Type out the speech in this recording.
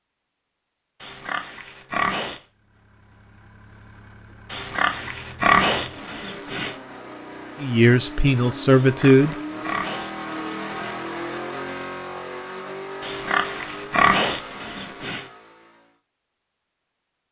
Years penal servitude.